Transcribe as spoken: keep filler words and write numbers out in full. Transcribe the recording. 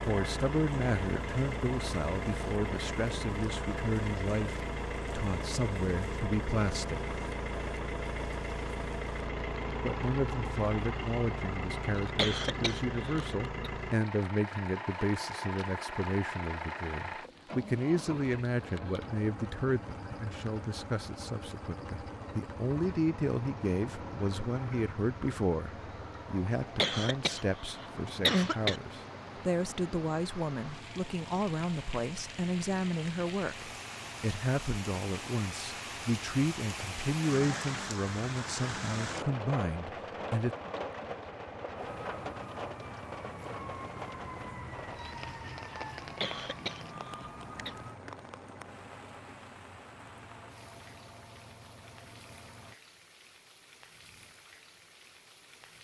For stubborn matter turned docile before the stress of this returning life taught somewhere to be plastic. But none of them thought of acknowledging this characteristic as universal, and of making it the basis of an explanation of the dream. We can easily imagine what may have deterred them, and shall discuss it subsequently. The only detail he gave was one he had heard before. You had to climb steps for six hours. There stood the wise woman, looking all round the place and examining her work. It happened all at once. Retreat and continuation for a moment somehow combined, and it...